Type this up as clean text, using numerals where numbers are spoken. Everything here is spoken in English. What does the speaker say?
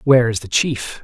Where is the chief?